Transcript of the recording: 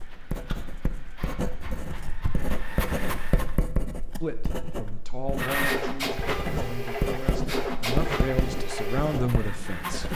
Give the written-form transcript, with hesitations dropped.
Split from the tall walls, enough rails to surround them with a fence.